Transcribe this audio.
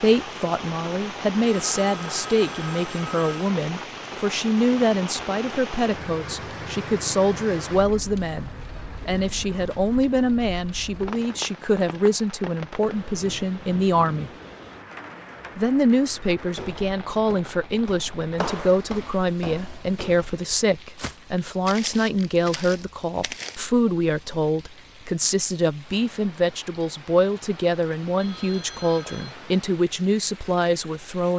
Fate, thought Molly, had made a sad mistake in making her a woman, for she knew that in spite of her petticoats she could soldier as well as the men, and if she had only been a man she believed she could have risen to an important position in the army. Then the newspapers began calling for English women to go to the Crimea and care for the sick, and Florence Nightingale heard the call. Food, we are told, consisted of beef and vegetables boiled together in one huge cauldron, into which new supplies were thrown